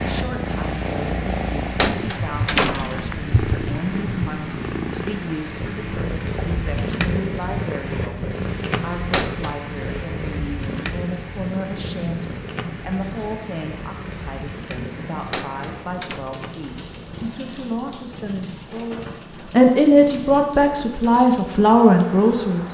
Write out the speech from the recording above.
short time ago received $20,000 from Mr. Andrew Carnegie to be used for the purpose of erecting a new library building, our first library and reading room were in a corner of a shanty, and the whole thing occupied a space about 5 by 12 feet. To launch is done in full. And in it he brought back supplies of flour and groceries.